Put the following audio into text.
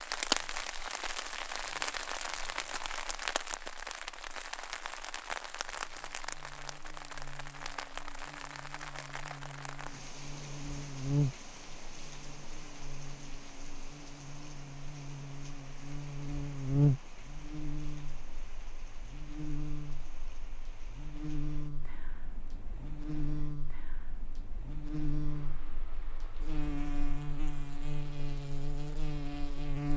(no speech)